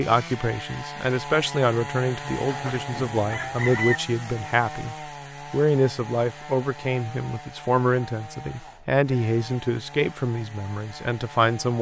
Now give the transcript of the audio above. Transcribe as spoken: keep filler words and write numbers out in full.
occupations, and especially on returning to the old conditions of life amid which he had been happy. Weariness of life overcame him with its former intensity, and he hastened to escape from these memories and to find some